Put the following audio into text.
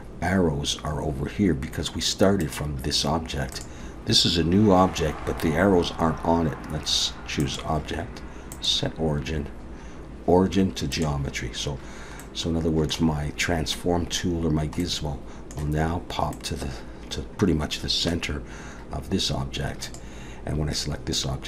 arrows are over here because we started from this object. This is a new object, but the arrows aren't on it. Let's choose object, set origin to geometry. So in other words, my transform tool or my gizmo will now pop to pretty much the center of this object. And when I select this object,